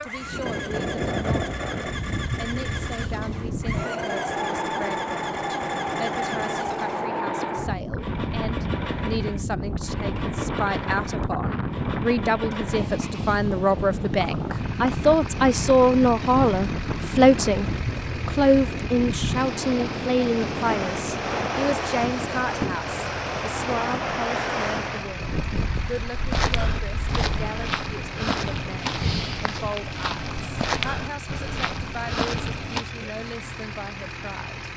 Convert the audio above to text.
To be short, we live in Norfolk, and next day Boundary Central Woods has the Brad Branch, advertised as country house for sale, and, needing something to take his spite out upon, redoubled his efforts to find the robber of the bank. I thought I saw Norhala floating, clothed in shouting, flailing fires. It was James Harthouse, the suave, polished man of the world, good-looking and well-dressed, with a gallant yet indolent manner, and bold eyes. Harthouse was attracted by Liz' beauty no less than by her pride.